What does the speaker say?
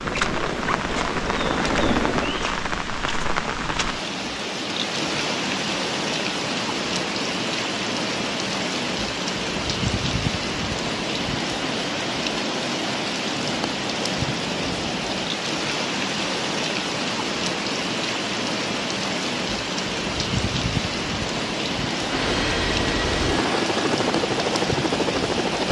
(no speech)